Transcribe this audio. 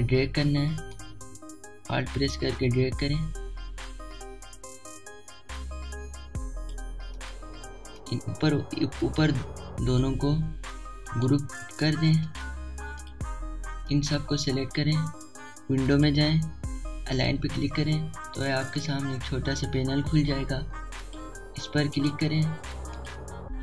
Drag करना है, Alt press करके ड्रैग करें। ऊपर दोनों को ग्रुप कर दें। इन सब को सेलेक्ट करें, विंडो में जाएं, अलाइन पे क्लिक करें तो आपके सामने एक छोटा सा पैनल खुल जाएगा। इस पर क्लिक करें,